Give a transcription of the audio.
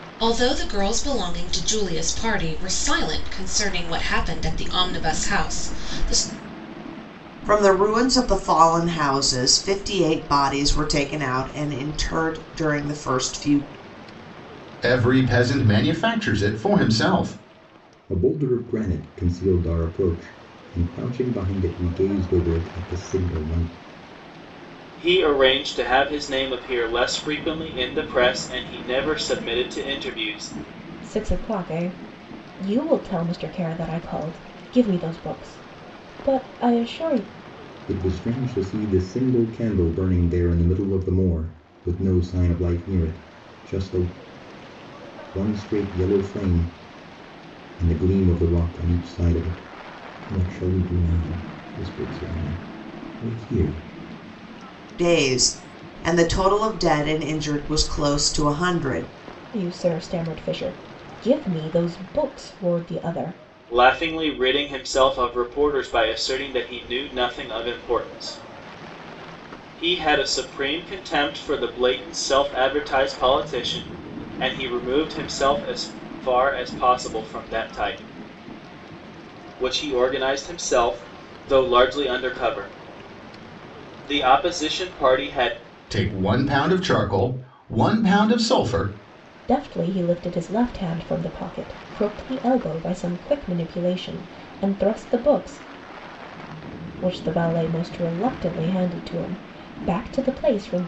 Although the girls belonging to Julia's party were silent concerning what happened at the Omnibus House, from the ruins of the fallen houses, 58 bodies were taken out and interred during the first few. Every peasant manufactures it for himself. A boulder of granite concealed our approach, and crouching behind it we gazed over it at the single night. He arranged to have his name appear less frequently in the press, and he never submitted to interviews. 6 o'clock, eh? You will tell Mr. Kerr that I called. Give me those books. But I assure you... It was strange to see this single candle burning there in the middle of the moor, with no sign of life near it, just one straight yellow flame, and the gleam of the rock on each side of it. What shall we do now? Whispered Serena. Wait here. Days, and the total of dead and injured was close to 100. You, sir, stammered Fisher. Give me those books, roared the other, laughingly ridding himself of reporters by asserting that he knew nothing of importance. He had a supreme contempt for the blatant self-advertised politician, and he removed himself as far as possible from that type, which he organized himself, though largely undercover. The opposition party had take 1 pound of charcoal, 1 pound of sulfur. Deftly he lifted his left hand from the pocket, crooked the elbow by some quick manipulation, and thrust the books, which the valet most reluctantly handed to him, back to the place from